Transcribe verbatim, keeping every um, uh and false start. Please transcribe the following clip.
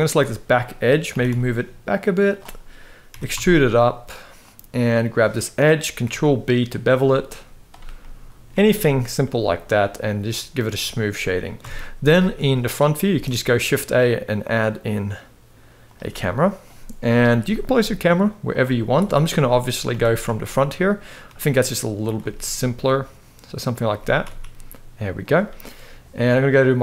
going to select this back edge, maybe move it back a bit, extrude it up, and grab this edge, Control B to bevel it. Anything simple like that, and just give it a smooth shading. Then in the front view, you can just go Shift A and add in a camera. And you can place your camera wherever you want. I'm just going to obviously go from the front here. I think that's just a little bit simpler. So something like that. There we go. And I'm going to go to my